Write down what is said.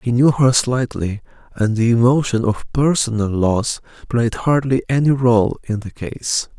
He knew her slightly, and the emotion of personal loss played hardly any role in the case.